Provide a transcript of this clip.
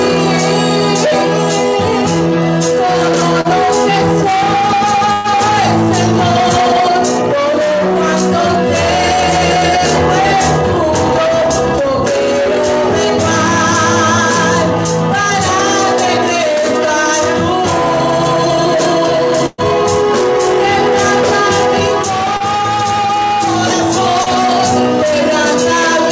(no speech)